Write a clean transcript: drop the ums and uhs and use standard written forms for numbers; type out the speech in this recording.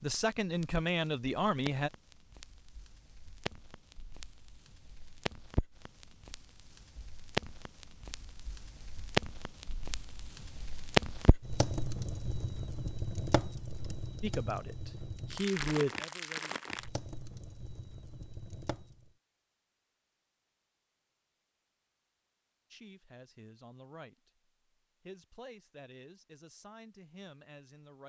The second in command of the army had speak about it. He who is ever ready. Chief has his on the right. His place, that is assigned to him as in the right.